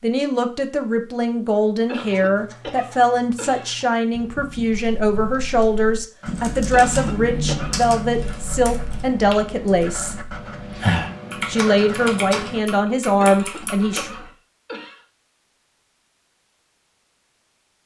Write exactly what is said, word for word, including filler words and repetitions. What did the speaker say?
Then he looked at the rippling golden hair that fell in such shining profusion over her shoulders, at the dress of rich velvet, silk, and delicate lace. She laid her white hand on his arm, and he sh